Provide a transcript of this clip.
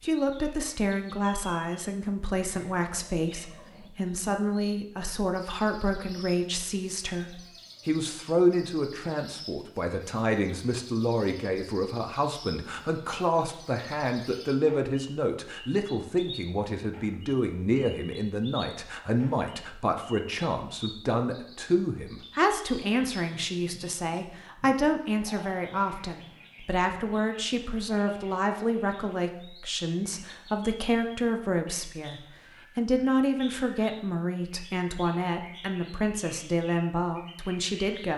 She looked at the staring glass eyes and complacent wax face, and suddenly a sort of heartbroken rage seized her. He was thrown into a transport by the tidings Mr. Lorry gave her of her husband, and clasped the hand that delivered his note, little thinking what it had been doing near him in the night, and might, but for a chance, have done to him. "As to answering," she used to say, "I don't answer very often." But afterwards she preserved lively recollections of the character of Robespierre, and did not even forget Marie Antoinette and the Princess de Lamballe when she did go.